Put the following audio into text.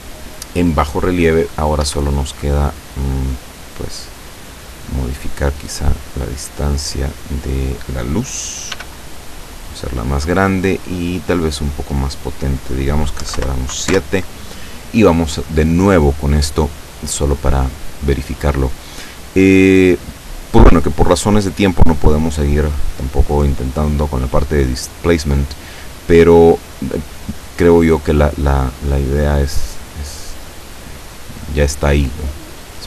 En bajo relieve ahora solo nos queda pues modificar quizá la distancia de la luz, hacerla más grande y tal vez un poco más potente, digamos que será un 7, y vamos de nuevo con esto solo para verificarlo. Pues bueno, que por razones de tiempo no podemos seguir tampoco intentando con la parte de displacement, pero creo yo que la idea ya está ahí, ¿no?